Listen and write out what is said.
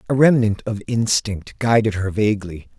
A remnant of instinct guided her vaguely,